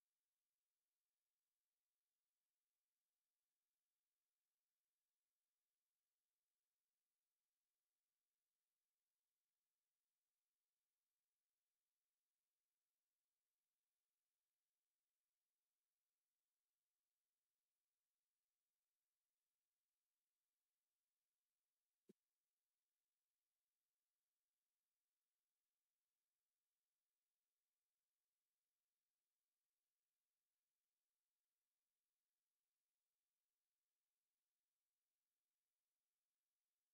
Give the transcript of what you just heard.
(no speech)